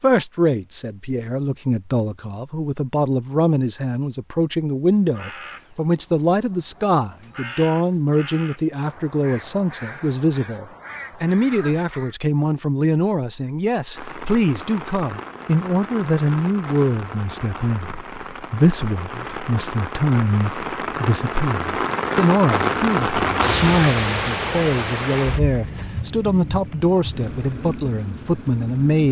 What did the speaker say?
"First rate," said Pierre, looking at Dólokhov, who with a bottle of rum in his hand was approaching the window from which the light of the sky, the dawn merging with the afterglow of sunset, was visible. And immediately afterwards came one from Leonora saying, "Yes, please, do come," in order that a new world may step in. This world must for a time disappear. Leonora, beautiful, smiling with her coils of yellow hair, stood on the top doorstep with a butler and footman and a maid